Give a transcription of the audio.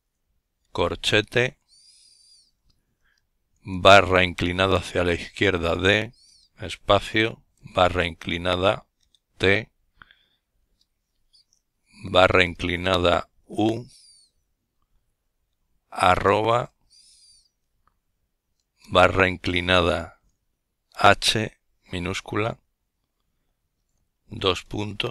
corchete, barra inclinada hacia la izquierda D, espacio, barra inclinada T, barra inclinada U, arroba, barra inclinada H minúscula, 2 puntos,